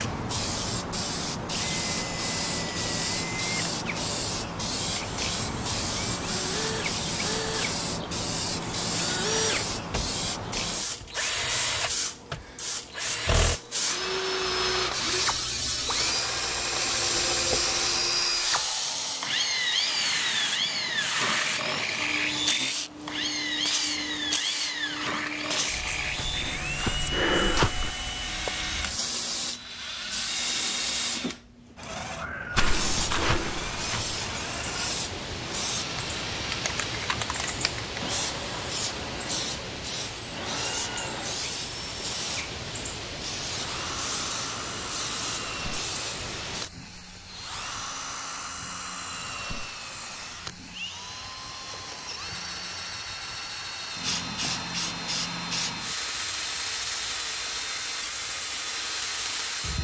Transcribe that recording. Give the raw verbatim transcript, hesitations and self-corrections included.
(no speech)